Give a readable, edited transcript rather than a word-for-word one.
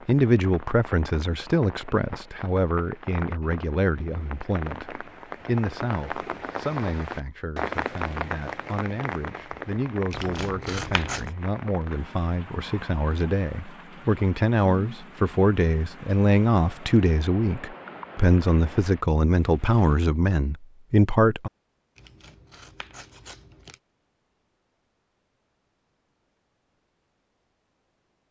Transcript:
Individual preferences are still expressed, however, in irregularity of employment. In the South, some manufacturers have found that, on an average, the Negroes will work in a factory not more than 5 or 6 hours a day, working 10 hours for 4 days and laying off 2 days a week. Depends on the physical and mental powers of men, in part